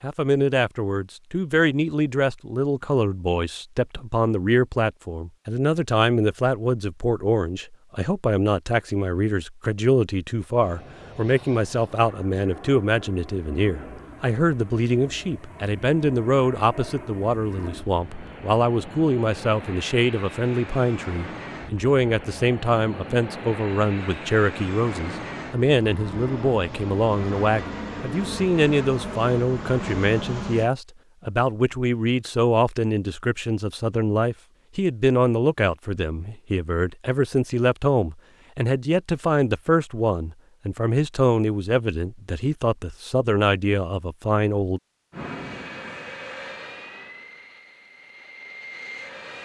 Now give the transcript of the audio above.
Half a minute afterwards, 2 very neatly dressed little colored boys stepped upon the rear platform. At another time, in the flat woods of Port Orange, I hope I am not taxing my reader's credulity too far, or making myself out a man of too imaginative an ear, I heard the bleating of sheep at a bend in the road opposite the water lily swamp, while I was cooling myself in the shade of a friendly pine tree, enjoying at the same time a fence overrun with Cherokee roses. A man and his little boy came along in a wagon. "Have you seen any of those fine old country mansions," he asked, "about which we read so often in descriptions of Southern life?" He had been on the lookout for them, he averred, ever since he left home, and had yet to find the first one, and from his tone it was evident that he thought the Southern idea of a fine old